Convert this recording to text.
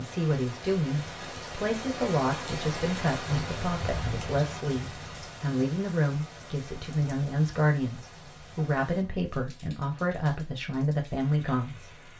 See what he's doing. Places the lock, which has been cut, into the pocket of his left sleeve, and leaving the room, gives it to the young man's guardians, who wrap it in paper and offer it up at the shrine of the family gods.